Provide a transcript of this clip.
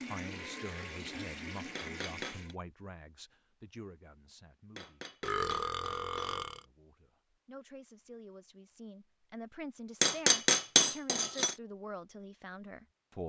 Hine stirred his head, muffled up in white rags. The Juragan sat moody, in the water. No trace of Celia was to be seen, and the prince, in despair, determined to search through the world till he found her.